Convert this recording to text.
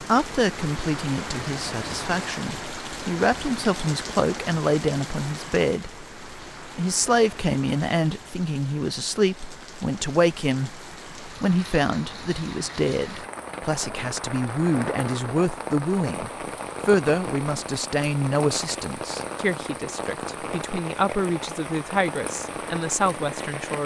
After completing it to his satisfaction, he wrapped himself in his cloak and lay down upon his bed. His slave came in and, thinking he was asleep, went to wake him, when he found that he was dead. Classic has to be wooed and is worth the wooing. Further, we must disdain no assistance. Kirki district, between the upper reaches of the Tigris and the southwestern shore